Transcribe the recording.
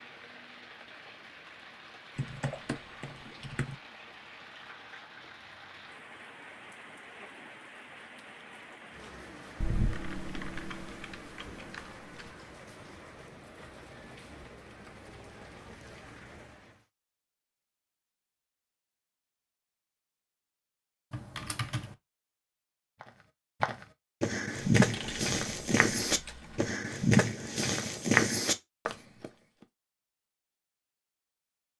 (no speech)